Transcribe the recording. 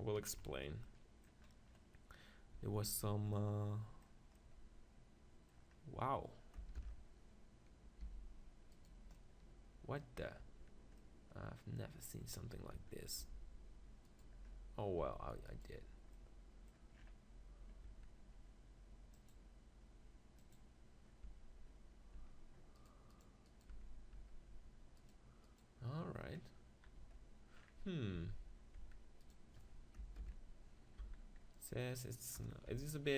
will explain. There was some wow, what the, I've never seen something like this. Oh well, I did. All right. Says it is a bit